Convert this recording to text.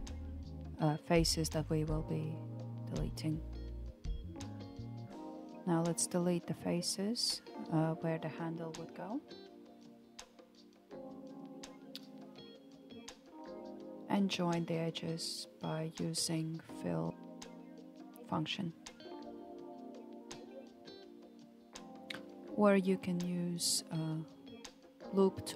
faces that we will be deleting. Now let's delete the faces where the handle would go. And join the edges by using fill function. Or you can use loop tool.